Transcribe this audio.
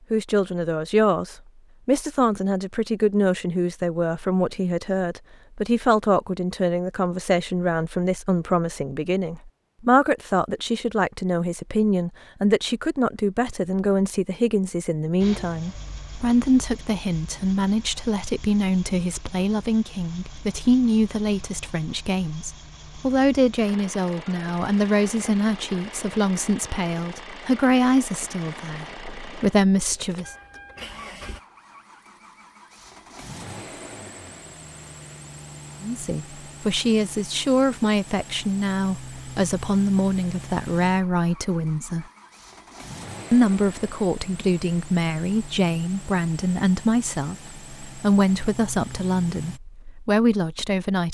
Whose children are those? Yours? Mr. Thornton had a pretty good notion whose they were from what he had heard, but he felt awkward in turning the conversation round from this unpromising beginning. Margaret thought that she should like to know his opinion, and that she could not do better than go and see the Higginses in the meantime. Brandon took the hint and managed to let it be known to his play-loving king that he knew the latest French games. Although dear Jane is old now, and the roses in her cheeks have long since paled, her grey eyes are still there, with their mischievous... for she is as sure of my affection now as upon the morning of that rare ride to Windsor. A number of the court, including Mary, Jane, Brandon and myself, and went with us up to London, where we lodged overnight